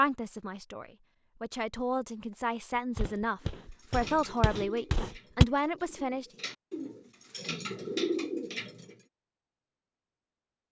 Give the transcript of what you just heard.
frankness of my story, which I told in concise sentences enough, for I felt horribly weak, and when it was finished